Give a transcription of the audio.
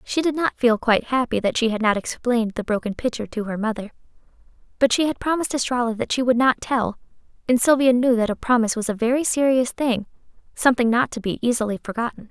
She did not feel quite happy that she had not explained the broken pitcher to her mother. But she had promised Estralla that she would not tell, and Sylvia knew that a promise was a very serious thing, something not to be easily forgotten.